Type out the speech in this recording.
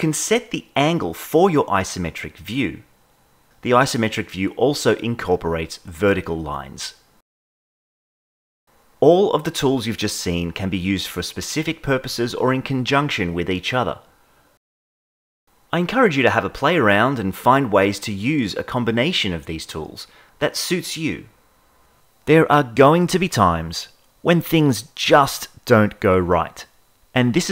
can set the angle for your isometric view. The isometric view also incorporates vertical lines. All of the tools you've just seen can be used for specific purposes or in conjunction with each other. I encourage you to have a play around and find ways to use a combination of these tools that suits you. There are going to be times when things just don't go right, and this